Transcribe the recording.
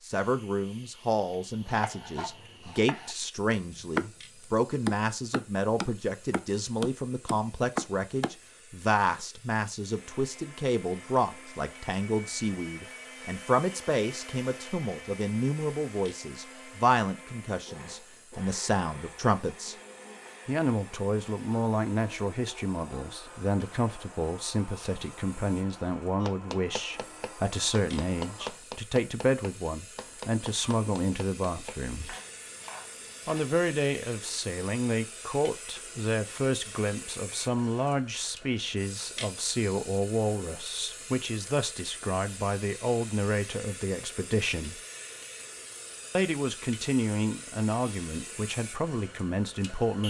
Severed rooms, halls, and passages gaped strangely. Broken masses of metal projected dismally from the complex wreckage. Vast masses of twisted cable dropped like tangled seaweed, and from its base came a tumult of innumerable voices, violent concussions, and the sound of trumpets. The animal toys looked more like natural history models than the comfortable, sympathetic companions that one would wish, at a certain age, to take to bed with one and to smuggle into the bathroom. On the very day of sailing, they caught their first glimpse of some large species of seal or walrus, which is thus described by the old narrator of the expedition. The lady was continuing an argument which had probably commenced in Port